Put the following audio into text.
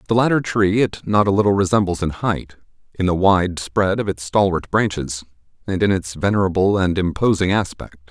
The latter tree it not a little resembles in height, in the wide spread of its stalwart branches, and in its venerable and imposing aspect.